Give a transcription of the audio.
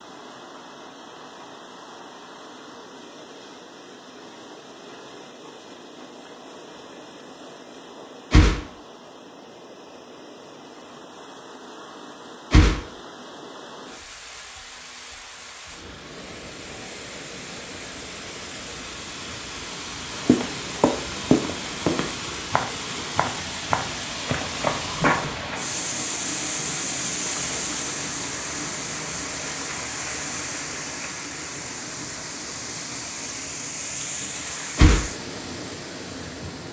(no speech)